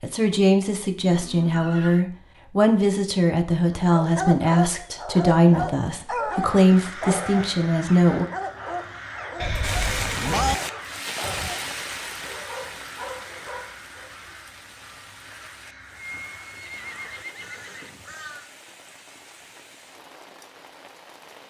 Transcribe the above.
At Sir James's suggestion, however, one visitor at the hotel has been asked to dine with us, who claims distinction as no.